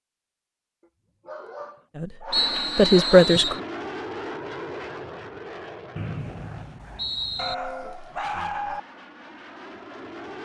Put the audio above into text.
But his brothers...